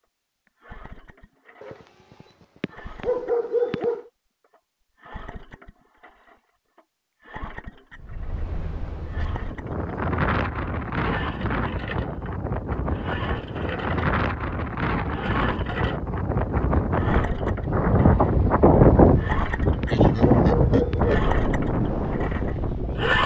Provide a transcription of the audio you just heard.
(no speech)